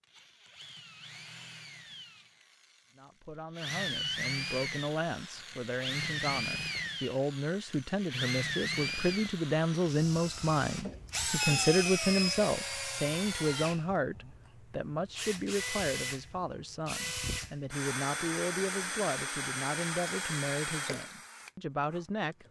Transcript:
not put on their harness and broken a lance for their ancient honor. The old nurse who tended her mistress was privy to the damsel's inmost mind. He considered within himself, saying to his own heart, that much should be required of his father's son, and that he would not be worthy of his blood if he did not endeavor to merit his own. About his neck